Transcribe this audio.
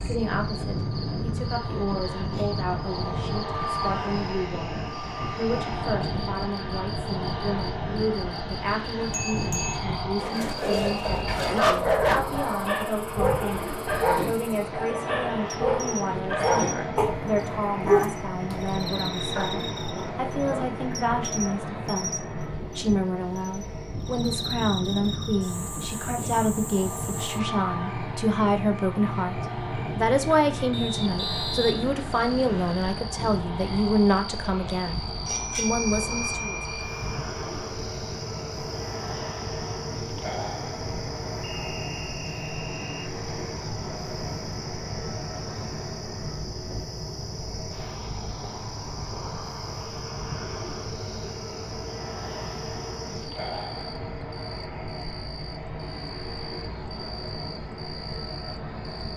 Sitting opposite, he took up the oars and pulled out over the sheet of sparkling blue water, through which at first the bottom of white sand glimmered moodily, but afterwards deepened into a gruesome, glimmering depth. Out beyond, the boat floated, floating as gracefully on the twirling water as silver, their tall mast bound landward on the swell. I feel as I think Vashti must have felt, she murmured aloud, when discrowned and unqueen, she crept out of the gates of Shushan to hide her broken heart. That is why I came here tonight, so that you would find me alone and I could tell you that you were not to come again. When one listens to it.